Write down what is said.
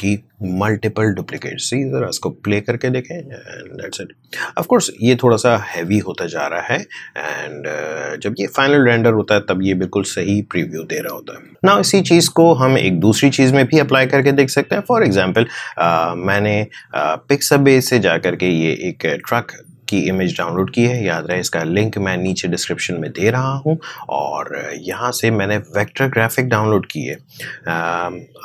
की multiple duplicates. सी ज़रा इसको प्ले करके देखें and that's it. Of course ये थोड़ा सा हैवी होता जा रहा है एंड जब ये फाइनल रेंडर होता है तब ये बिल्कुल सही प्रीव्यू दे रहा होता है। ना इसी चीज़ को हम एक दूसरी चीज़ में भी अप्लाई करके देख सकते हैं। फॉर एग्जांपल मैंने पिक्साबे से जा करके ये एक ट्रक की इमेज डाउनलोड की है। याद रहे इसका लिंक मैं नीचे डिस्क्रिप्शन में दे रहा हूँ। और यहाँ से मैंने वेक्टर ग्राफिक डाउनलोड की है।